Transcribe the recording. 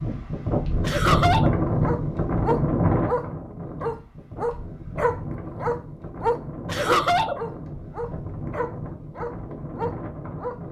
(no speech)